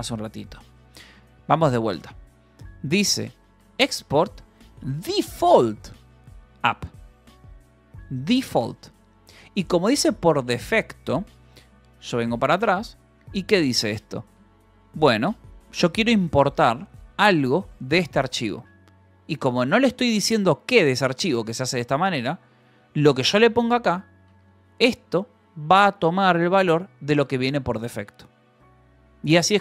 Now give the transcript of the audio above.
hace un ratito. Vamos de vuelta. Dice export default app. Default. Y como dice por defecto, yo vengo para atrás. ¿Y qué dice esto? Bueno, yo quiero importar algo de este archivo. Y como no le estoy diciendo qué de ese archivo, que se hace de esta manera, lo que yo le ponga acá, esto va a tomar el valor de lo que viene por defecto. Y así es